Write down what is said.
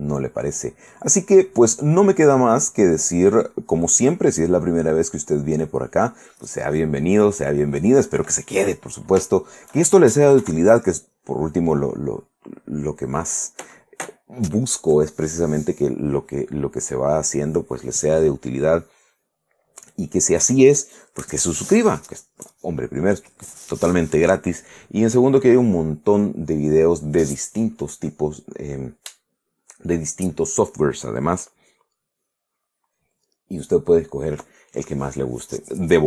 ¿No le parece? Así que, pues, no me queda más que decir, como siempre, si es la primera vez que usted viene por acá, pues sea bienvenido, sea bienvenida, espero que se quede, por supuesto, que esto le sea de utilidad, que es, por último, lo que más busco es precisamente que lo que se va haciendo, pues, le sea de utilidad, y que si así es, pues que se suscriba, que es, hombre, primero es totalmente gratis, y en segundo que hay un montón de videos de distintos tipos, de distintos softwares además, y usted puede escoger el que más le guste.